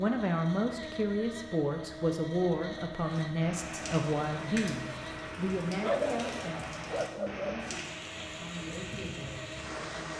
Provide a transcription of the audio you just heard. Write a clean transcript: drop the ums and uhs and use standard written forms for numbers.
One of our most curious sports was a war upon the nests of wild geese. The American